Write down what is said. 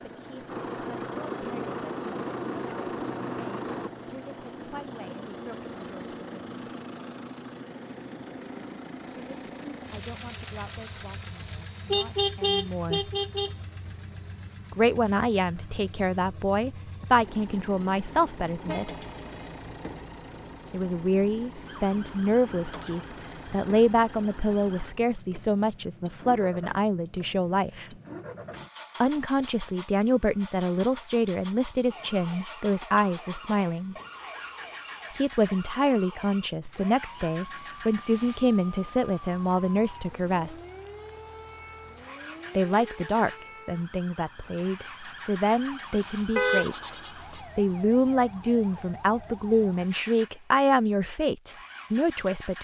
but he's Judith had, by the way, it was real cute of George to leave. I don't want to go out there to walk anymore. Not anymore. Great one I am to take care of that boy, if I can't control myself better than this. It was a weary, spent, nerveless Keith that lay back on the pillow with scarcely so much as the flutter of an eyelid to show life. Unconsciously, Daniel Burton sat a little straighter and lifted his chin, though his eyes were smiling. Keith was entirely conscious the next day when Susan came in to sit with him while the nurse took her rest. They like the dark and things that plague. For them, they can be great. They loom like doom from out the gloom and shriek, "I am your fate! No choice but